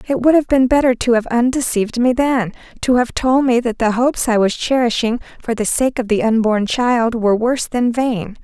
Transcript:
It would have been better to have undeceived me then, to have told me that the hopes I was cherishing for the sake of the unborn child were worse than vain.